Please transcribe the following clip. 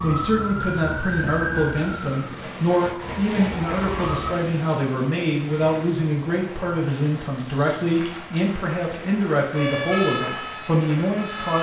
They certainly could not print an article against him, nor even an article describing how they were made, without losing a great part of his income, directly and perhaps indirectly the whole of it, from the annoyance caused